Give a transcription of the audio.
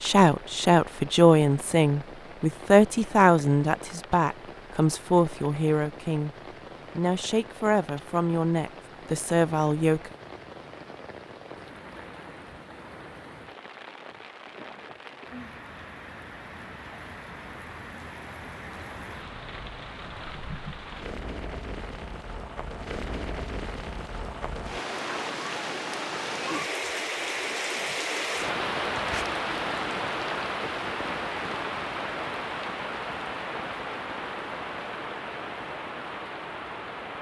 Shout, shout for joy and sing, with 30,000 at his back comes forth your hero king. Now shake forever from your neck the servile yoke.